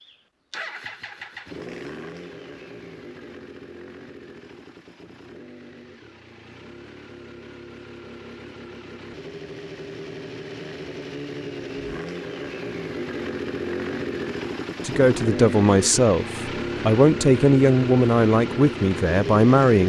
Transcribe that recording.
To go to the devil myself, I won't take any young woman I like with me there by marrying